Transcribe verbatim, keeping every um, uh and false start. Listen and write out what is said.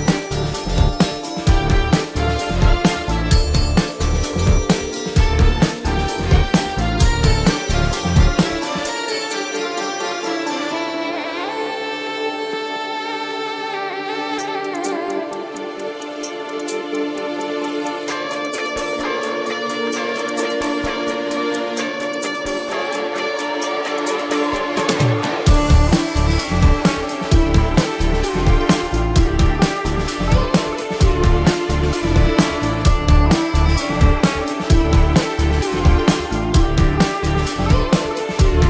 (no speech)